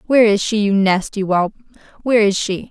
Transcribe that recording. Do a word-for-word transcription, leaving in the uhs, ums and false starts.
Where is she, you nasty whelp? Where is she?"